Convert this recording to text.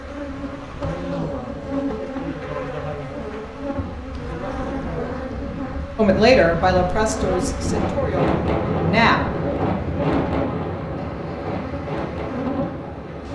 A moment later, by La Presto's Centurial, now.